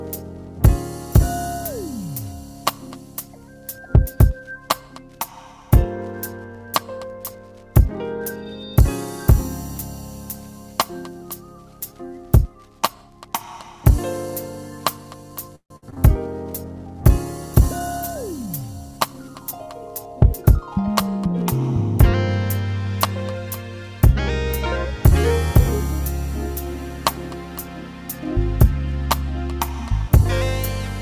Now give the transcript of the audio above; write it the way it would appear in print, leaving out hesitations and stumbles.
(no speech)